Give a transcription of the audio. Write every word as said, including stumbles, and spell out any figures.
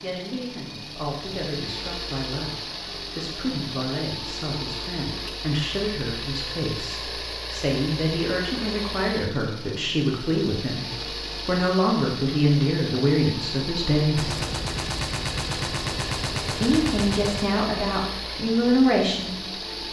Yet Nathan, altogether distraught by love, this prudent valet saw his friend, and showed her his case, saying that he urgently required of her that she would flee with him, for no longer could he endure the weariness of his day. You came just now about remuneration.